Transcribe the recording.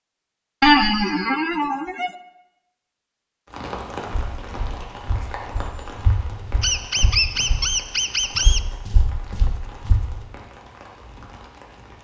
(no speech)